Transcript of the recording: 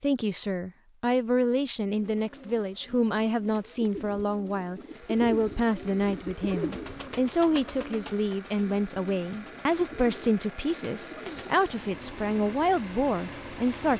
Thank you, sir. I have a relation in the next village whom I have not seen for a long while, and I will pass the night with him." And so he took his leave and went away. As it burst into pieces, out of it sprang a wild boar and started